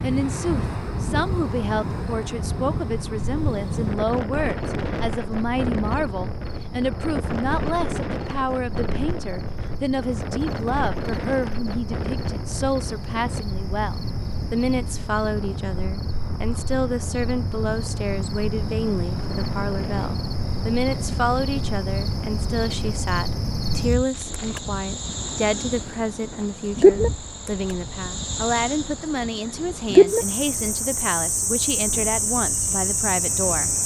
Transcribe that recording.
And in sooth, some who beheld the portrait spoke of its resemblance in low words, as of a mighty marvel, and a proof not less of the power of the painter than of his deep love for her whom he depicted so surpassingly well. The minutes followed each other, and still the servant below stairs waited vainly for the parlor bell. The minutes followed each other, and still she sat, tearless and quiet, dead to the present and the future, living in the past. Aladdin put the money into his hand and hastened to the palace, which he entered at once by the private door.